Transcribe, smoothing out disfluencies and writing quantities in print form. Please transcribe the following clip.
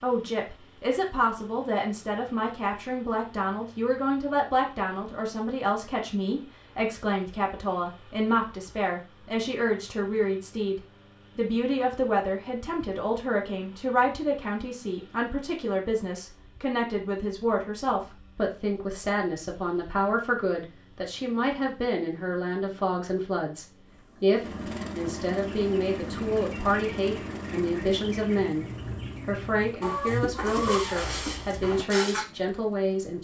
"Oh, Gyp, is it possible that instead of my capturing Black Donald you are going to let Black Donald or somebody else catch me?" exclaimed Capitola, in mock despair, as she urged her wearied steed. The beauty of the weather had tempted Old Hurricane to ride to the county seat on particular business connected with his ward herself, but think with sadness upon the power for good that she might have been in her land of fogs and floods, if, instead of being made the tool of party hate and the ambitions of men, her frank and fearless girl nature had been trained to gentle ways and